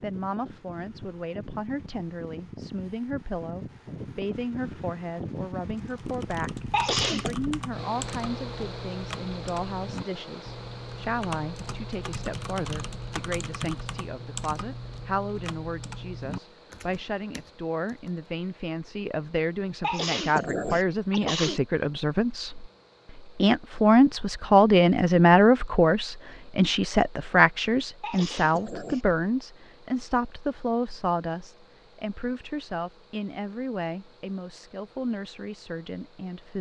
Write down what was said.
Then Mamma Florence would wait upon her tenderly, smoothing her pillow, bathing her forehead, or rubbing her poor back, and bringing her all kinds of good things in the dollhouse dishes. Shall I, to take a step farther, degrade the sanctity of the closet, hallowed in the words of Jesus, by shutting its door in the vain fancy of there doing something that God requires of me as a sacred observance? Aunt Florence was called in as a matter of course, and she set the fractures, and salved the burns, and stopped the flow of sawdust, and proved herself in every way a most skillful nursery surgeon and physician.